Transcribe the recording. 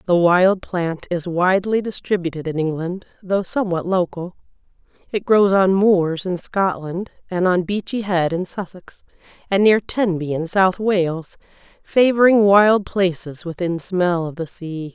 The wild plant is widely distributed in England, though somewhat local. It grows on moors in Scotland and on Beachy Head in Sussex, and near Tenby in South Wales, favoring wild places within smell of the sea.